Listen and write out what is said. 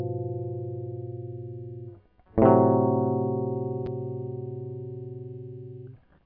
(no speech)